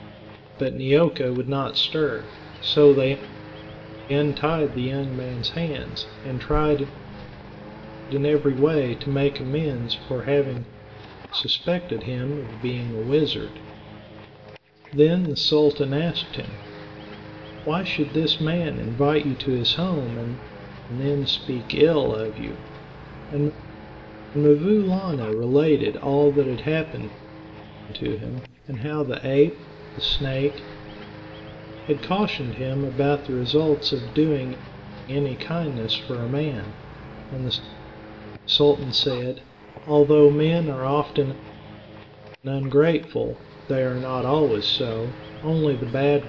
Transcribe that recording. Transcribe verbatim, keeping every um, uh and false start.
But Neeoka would not stir, so they untied the young man's hands, and tried in every way to make amends for having suspected him of being a wizard. Then the Sultan asked him, "Why should this man invite you to his home and then speak ill of you?" And Mvoo Laana related all that had happened to him, and how the ape, the snake, had cautioned him about the results of doing any kindness for a man. And the Sultan said, "Although men are often ungrateful, they are not always so. Only the bad